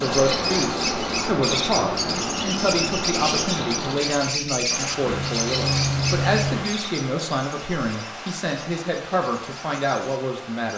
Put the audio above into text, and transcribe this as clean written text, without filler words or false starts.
The roast beef. There was a pause, and Tubby took the opportunity to lay down his knife before it for a little. But as the goose gave no sign of appearing, he sent his head carver to find out what was the matter.